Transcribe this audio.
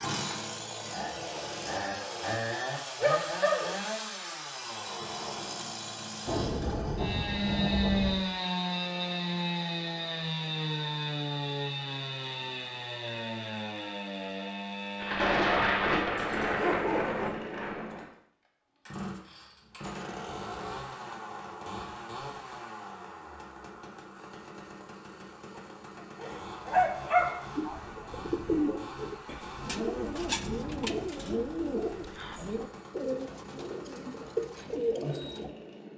(no speech)